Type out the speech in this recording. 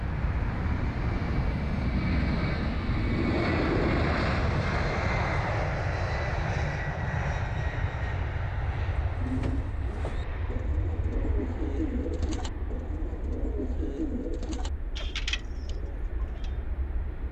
(no speech)